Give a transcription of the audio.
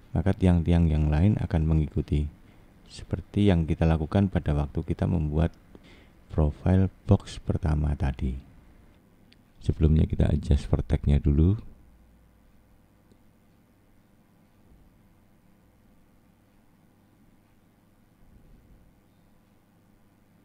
maka tiang-tiang yang lain akan mengikuti. Seperti yang kita lakukan pada waktu kita membuat profile box pertama tadi. Sebelumnya kita adjust vertex-nya dulu.